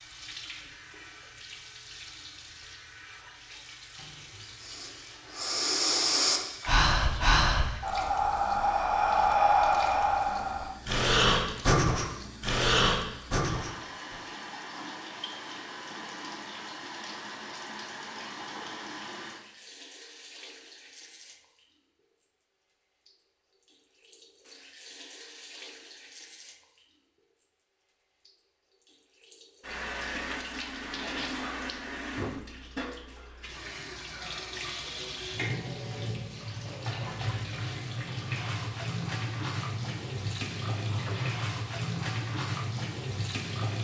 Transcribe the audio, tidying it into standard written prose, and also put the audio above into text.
(no speech)